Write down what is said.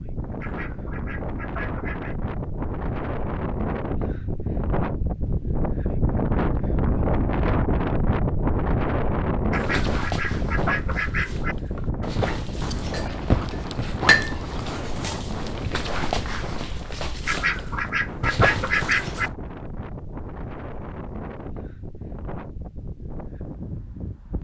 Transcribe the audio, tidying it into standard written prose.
(no speech)